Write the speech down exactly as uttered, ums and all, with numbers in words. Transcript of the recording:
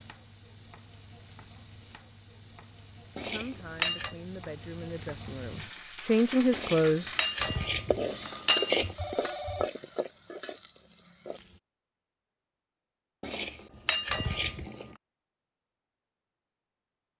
some time between the bedroom and the dressing room, changing his clothes